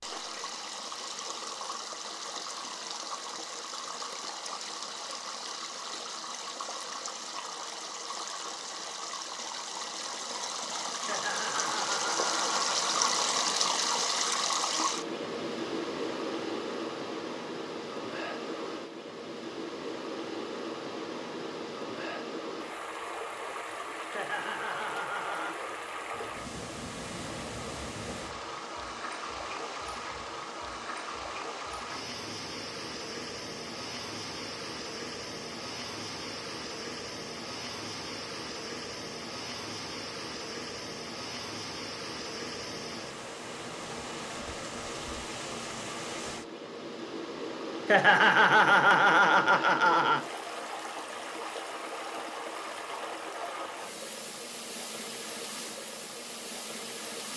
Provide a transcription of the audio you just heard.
(no speech)